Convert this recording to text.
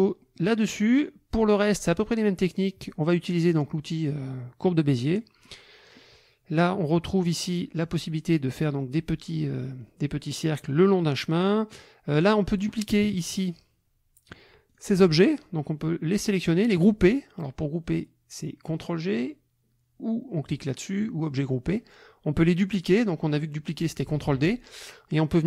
là-dessus. Pour le reste, c'est à peu près les mêmes techniques. On va utiliser donc l'outil courbe de Bézier. Là, on retrouve ici la possibilité de faire donc des petits cercles le long d'un chemin. Là, on peut dupliquer ici ces objets. Donc on peut les sélectionner, les grouper. Alors pour grouper, c'est CTRL-G, ou on clique là-dessus, ou objet groupé. On peut les dupliquer. Donc on a vu que dupliquer, c'était CTRL-D. Et on peut